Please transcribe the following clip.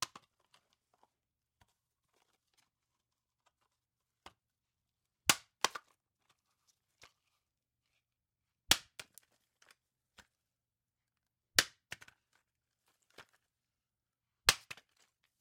(no speech)